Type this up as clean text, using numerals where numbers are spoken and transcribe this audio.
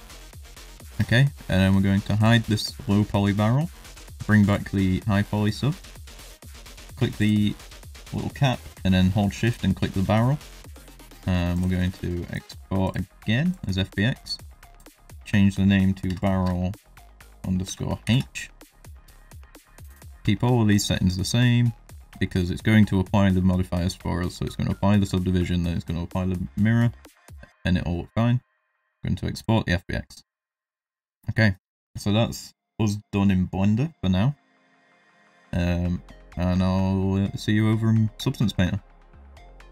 Okay, and then we're going to hide this low poly barrel, bring back the high poly sub, click the little cap, and then hold shift and click the barrel. We're going to export again as FBX, change the name to barrel_H. Keep all of these settings the same, because it's going to apply the modifiers for us. So it's going to apply the subdivision, then it's going to apply the mirror, and it'll look fine. I'm going to export the FBX. Okay, so that's us done in Blender for now. And I'll see you over in Substance Painter.